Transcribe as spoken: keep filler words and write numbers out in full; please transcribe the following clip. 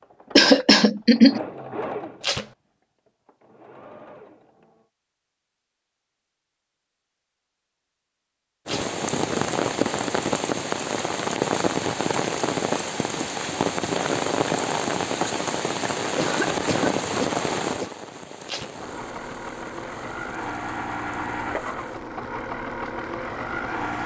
(no speech)